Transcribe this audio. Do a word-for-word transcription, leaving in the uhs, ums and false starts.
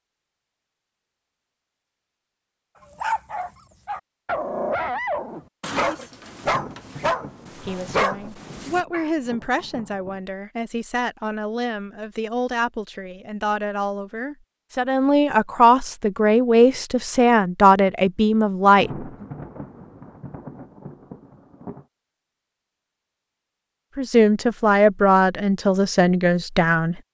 he was doing. What were his impressions, I wonder, as he sat on a limb of the old apple tree and thought it all over? Suddenly, across the gray waste of sand dotted a beam of light. Presumed to fly abroad until the sun goes down.